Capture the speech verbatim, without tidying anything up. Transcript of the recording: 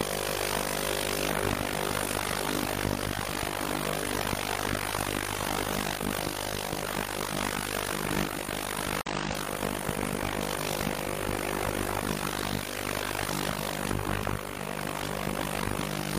(no speech)